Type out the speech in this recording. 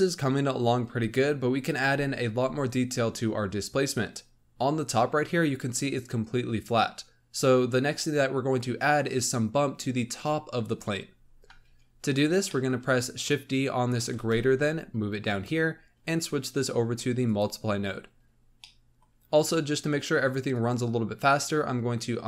is coming along pretty good, but we can add in a lot more detail to our displacement. On the top right here, you can see it's completely flat. So the next thing that we're going to add is some bump to the top of the plane. To do this, we're going to press Shift D on this greater than, move it down here, and switch this over to the multiply node. Also, just to make sure everything runs a little bit faster, I'm going to